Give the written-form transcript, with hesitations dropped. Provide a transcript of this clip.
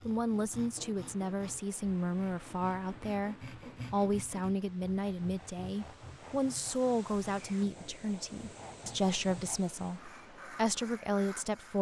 When one listens to its never-ceasing murmur far out there, always sounding at midnight and midday, one's soul goes out to meet eternity. This gesture of dismissal. Esterbrook Elliott stepped forward.